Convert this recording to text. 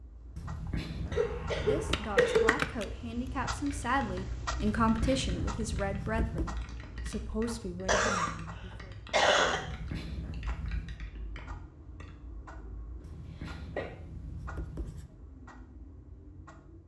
This dog's black coat handicaps him sadly in competition with his red brethren, supposed to be right behind him.